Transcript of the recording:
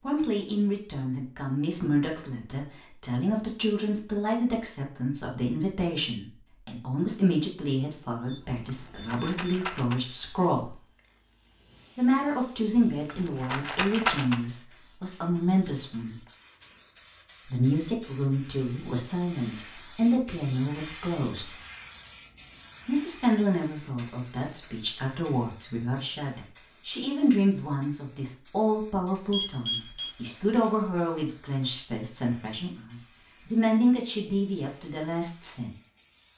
Promptly in return had come Miss Murdoch's letter telling of the children's delighted acceptance of the invitation, and almost immediately had followed Bertie's elaborately flourished scrawl. The matter of choosing beds in the ward area chambers was a momentous one. The music room too was silent, and the piano was closed. Mrs. Kendall never thought of that speech afterwards without shuddering. She even dreamed once of this all-powerful tone. He stood over her with clenched fists and flashing eyes, demanding that she divvy up to the last cent.